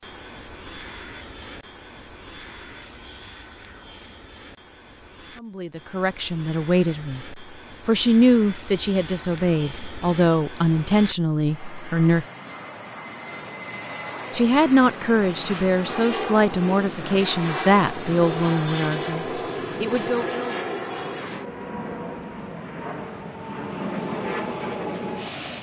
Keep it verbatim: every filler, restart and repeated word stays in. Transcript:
Humbly the correction that awaited her, for she knew that she had disobeyed, although unintentionally, her nurse. She had not courage to bear so slight a mortification as that, the old woman would argue. It would go ill.